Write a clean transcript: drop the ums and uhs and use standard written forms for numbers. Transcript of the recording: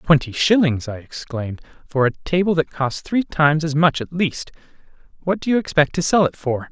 "20 shillings!" I exclaimed. "For a table that costs 3 times as much at least. What do you expect to sell it for?"